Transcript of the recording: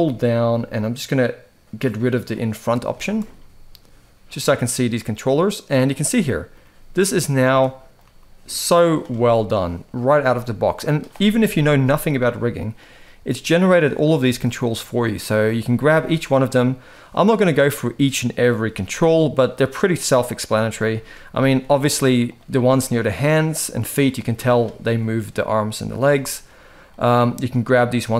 hold down, and I'm just gonna get rid of the in front option, just so I can see these controllers. And you can see here, this is now so well done right out of the box. And even if you know nothing about rigging, it's generated all of these controls for you. So you can grab each one of them. I'm not gonna go through each and every control, but they're pretty self-explanatory. I mean, obviously the ones near the hands and feet, you can tell they move the arms and the legs. You can grab these ones